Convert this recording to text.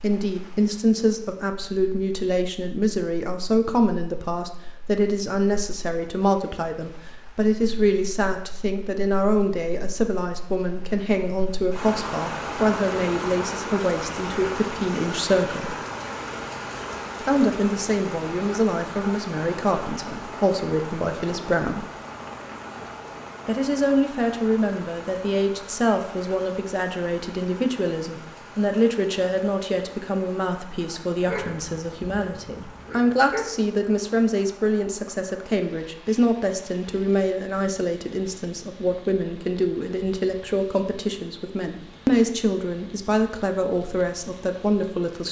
Indeed, instances of absolute mutilation and misery are so common in the past that it is unnecessary to multiply them, but it is really sad to think that in our own day a civilized woman can hang on to a crossbar while her maid laces her waist into a 15-inch circle. Bound up in the same volume is a life of Miss Mary Carpenter, also written by Phyllis Brown. Yet it is only fair to remember that the age itself was one of exaggerated individualism, and that literature had not yet become a mouthpiece for the utterances of humanity. I am glad to see that Miss Ramsay's brilliant success at Cambridge is not destined to remain an isolated instance of what women can do in intellectual competitions with men. May's Children is by the clever authoress of that wonderful little